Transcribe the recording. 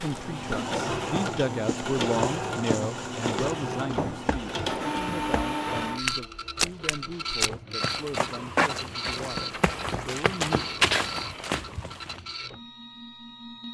From tree trunks. These dugouts were long, narrow, and well designed for speed, by means of two bamboo poles that floated on the surface of the water. They were unique.